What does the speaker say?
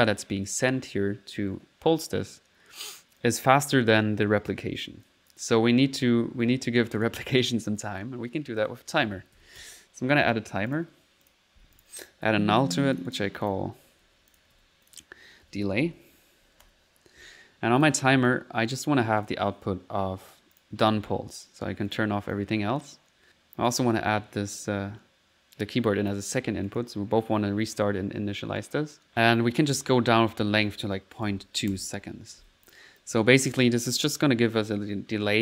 that's being sent here to Pollstas is faster than the replication. So we need to give the replication some time, and we can do that with a timer. So I'm going to add a timer, add a null to it, which I call delay. And on my timer, I just want to have the output of done polls, so I can turn off everything else. I also want to add this the keyboard in as a second input, so we both want to restart and initialize this. And we can just go down with the length to like 0.2 seconds. So basically, this is just going to give us a delay